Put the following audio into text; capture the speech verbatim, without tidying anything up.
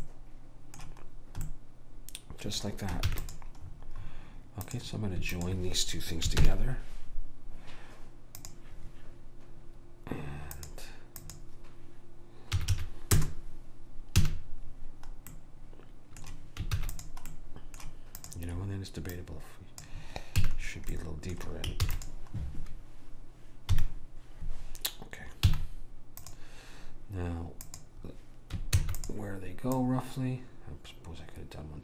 Just like that. Okay, so I'm going to join these two things together. And you know, and then it's debatable if we should be a little deeper in. Okay. Now, where they go roughly, I suppose I could have done one